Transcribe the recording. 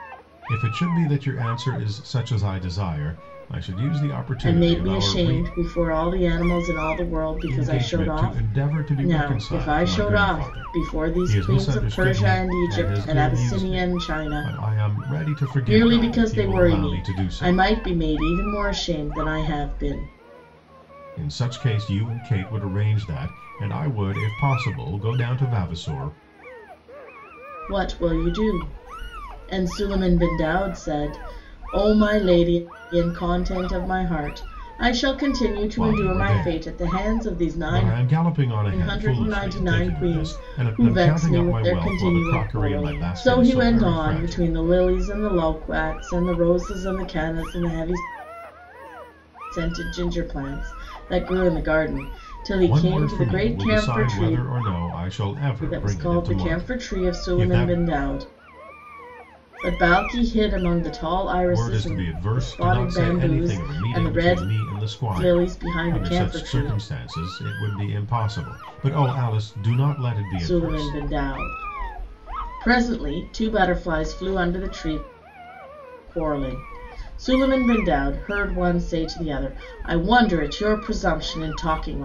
If it should be that your answer is such as I desire, I should use the opportunity and made me ashamed before all the animals in all the world because I showed off. Now, if I showed off before these queens of Persia and Egypt and Abyssinia and China, I am ready to forgive merely because they worry me, I might be made even more ashamed than I have been. In such case, you and Kate would arrange that, and I would, if possible, go down to Vavasor. What will you do? And Suleiman bin Daud said, O my lady and content of my heart, I shall continue to endure my fate at the hands of these 999 queens who vex me with their continual quarreling. So he went on between the lilies and the loquats and the roses and the cannas and the heavy scented ginger plants that grew in the garden, till he came to the great camphor tree that was called the camphor tree of Suleiman bin Daud. But Balki hid among the tall irises and the spotted bamboos and the red lilies behind the camphor tree. Under such circumstances, it would be impossible. But oh, Alice, do not let it be adverse. Suleiman bin Daud. Presently, 2 butterflies flew under the tree, quarreling. Suleiman bin Daud heard one say to the other, I wonder at your presumption in talking